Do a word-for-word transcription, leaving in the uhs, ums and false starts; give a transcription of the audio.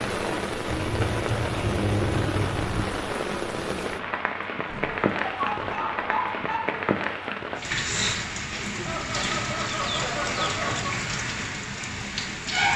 (no speech)